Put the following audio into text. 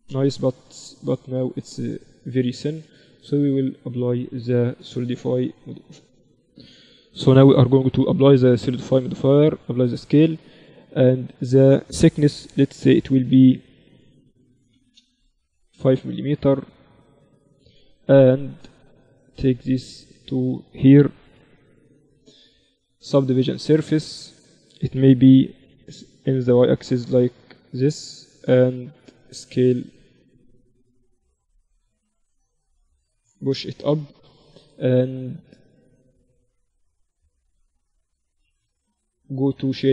nice, but now it's very thin, so we will apply the solidify modifier. So now we are going to apply the solidify modifier, apply the scale, and the thickness, let's say it will be 5 mm, and take this to here, subdivision surface, it may be in the y-axis like this, and scale, push it up, and go to shape